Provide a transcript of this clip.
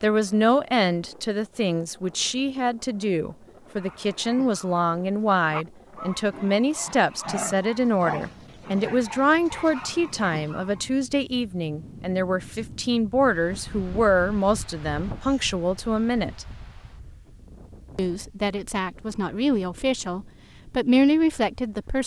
There was no end to the things which she had to do, for the kitchen was long and wide, and took many steps to set it in order, and it was drawing toward tea-time of a Tuesday evening, and there were 15 boarders who were, most of them, punctual to a minute. That its act was not really official, but merely reflected the